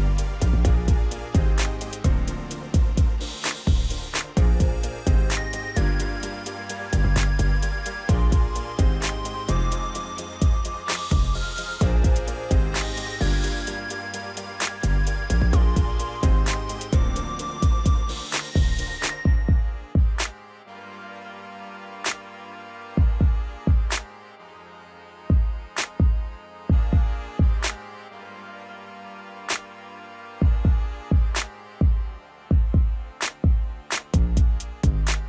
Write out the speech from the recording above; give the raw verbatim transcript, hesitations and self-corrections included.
(no speech)